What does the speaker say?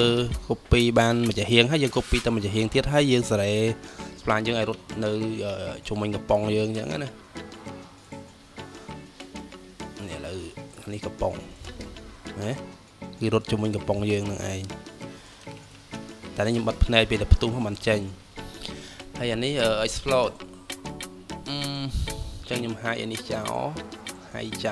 copy ban mà hiện hay dương copy tâm mà hiện tiết hay dương sẽ plan dương ai rút nơi chúng mình gặp bong dương chẳng này này là này gặp bong đấy ghi rút chúng mình gặp bong dương này tại đây những bật này bị đập tung không bàn chành hay anh ấy explode trong nhầm hai anh ấy cháo hay